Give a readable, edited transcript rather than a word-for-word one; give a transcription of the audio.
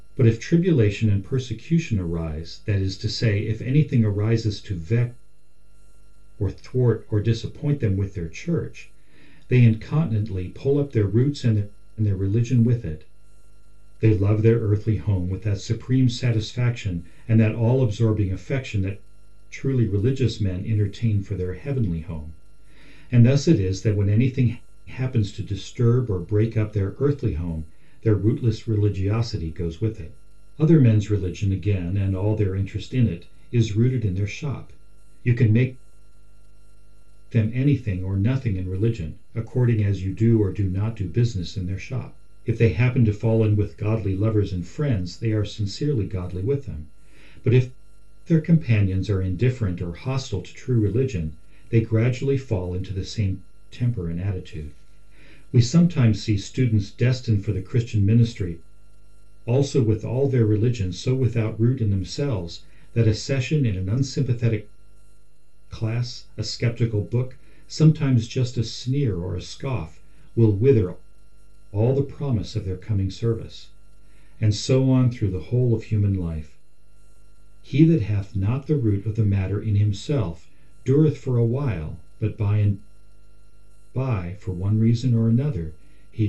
But if tribulation and persecution arise, that is to say, if anything arises to vex or thwart or disappoint them with their church, they incontinently pull up their roots and their religion with it. They love their earthly home with that supreme satisfaction and that all-absorbing affection that truly religious men entertain for their heavenly home. And thus it is that when anything happens to disturb or break up their earthly home, their rootless religiosity goes with it. Other men's religion, again, and all their interest in it, is rooted in their shop. You can make them anything or nothing in religion, according as you do or do not do business in their shop. If they happen to fall in with godly lovers and friends, they are sincerely godly with them. But if their companions are indifferent or hostile to true religion, they gradually fall into the same temper and attitude. We sometimes see students destined for the Christian ministry, also with all their religion so without root in themselves that a session in an unsympathetic class, a skeptical book, sometimes just a sneer or a scoff, will wither all the promise of their coming service. And so on through the whole of human life. He that hath not the root of the matter in himself dureth for a while, but by and by, for one reason or another, he